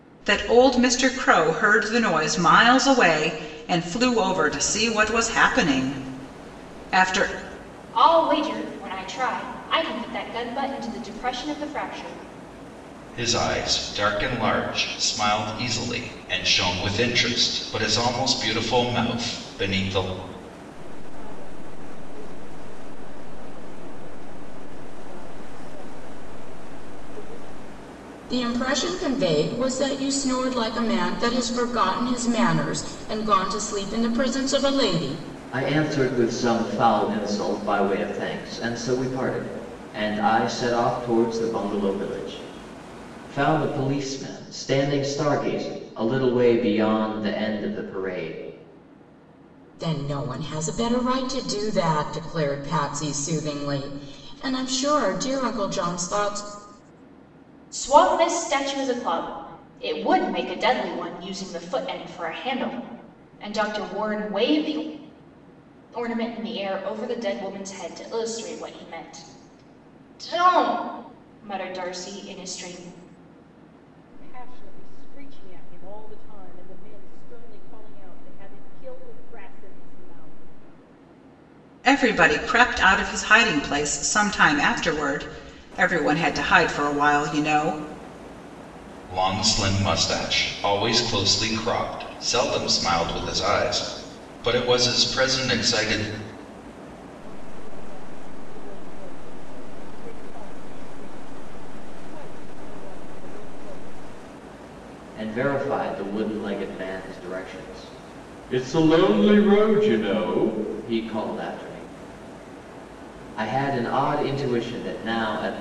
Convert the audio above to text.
that old Mr. Crow heard the noise miles away and flew over to see what was happening. I'll wager, when I try, I can put that gun butt into the depression of the fracture. His eyes, dark and large, smiled easily and shone with interest, but his almost beautiful mouth beneath the... The impression conveyed was that you snored like a man that has forgotten his manners and gone to sleep in the presence of a lady. I answered with some foul insult by way of thanks, and so we parted, and I set off towards the bungalow village. Found a policeman standing stargazing a little way beyond the end of the parade. Then no one has a better right to do that, declared Patsy soothingly. And I'm sure our dear Uncle John's thoughts... Swung this statue as a club. It would make a deadly one, using the foot end for a handle. And Dr. Warren waved the ornament in the air over the dead woman's head to illustrate what he meant. Don't, muttered Darcy in his dream. Passionately screeching at him all the time, and the men sternly calling out they had him killed with grass in his mouth. Everybody crept out of his hiding place some time afterward. Everyone had to hide for a while, you know. Long, slim mustache, always closely cropped, seldom smiled with his eyes, but it was his present excited... and verified the wooden-legged man's directions. It's a lonely road, you know, he called after me. I had an odd intuition that now, at